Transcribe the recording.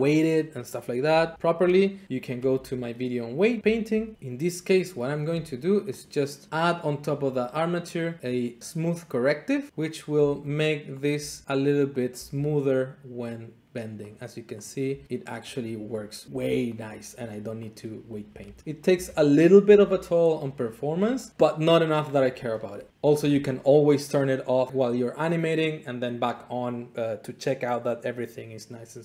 weight it and stuff like that properly, you can go to my video on weight painting. In this case, what I'm going to do is just add on top of the armature a smooth corrective, which will make this a little bit smoother when bending. As you can see, it actually works way nice and I don't need to weight paint. It takes a little bit of a toll on performance, but not enough that I care about it. Also, you can always turn it off while you're animating and then back on to check out that everything is nice and